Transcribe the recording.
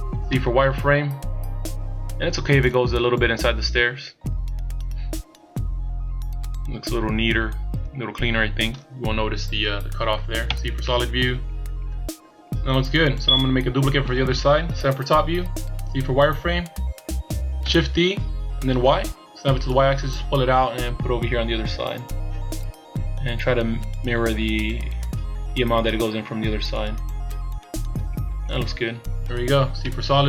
C for wireframe. And it's okay if it goes a little bit inside the stairs. Looks a little neater, a little cleaner, I think. You won't notice the cutoff there. C for solid view. That looks good. So I'm going to make a duplicate for the other side. 7 for top view. C for wireframe. Shift D and then Y. Snap it to the Y axis, just pull it out and put it over here on the other side. And try to mirror the amount that it goes in from the other side. That looks good. There we go. C for solid.